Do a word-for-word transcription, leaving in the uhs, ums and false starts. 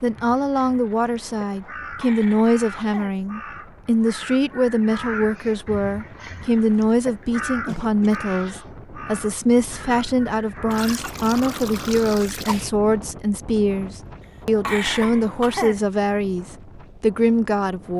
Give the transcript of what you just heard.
Then all along the waterside came the noise of hammering. In the street where the metal workers were came the noise of beating upon metals, as the smiths fashioned out of bronze armor for the heroes and swords and spears. In the field were shown the horses of Ares, the grim god of war.